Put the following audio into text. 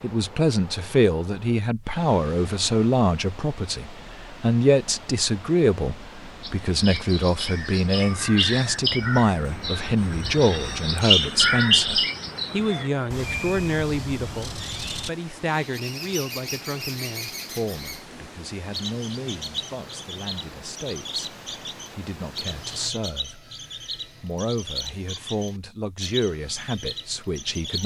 It was pleasant to feel that he had power over so large a property, and yet disagreeable, because Nekhludoff had been an enthusiastic admirer of Henry George and Herbert Spencer. He was young, extraordinarily beautiful, but he staggered and reeled like a drunken man. Former, because he had no means but the landed estates. He did not care to serve. Moreover, he had formed luxurious habits which he could